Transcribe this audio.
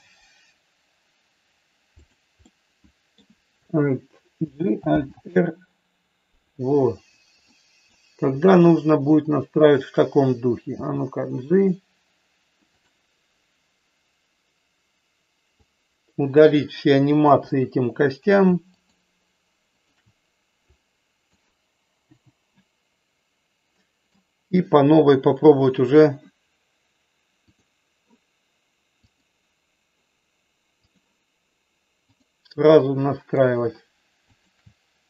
Alt G, Alt R. Вот. Тогда нужно будет настраивать в таком духе. А ну-ка, G. Удалить все анимации этим костям. И по новой попробовать уже сразу настраивать.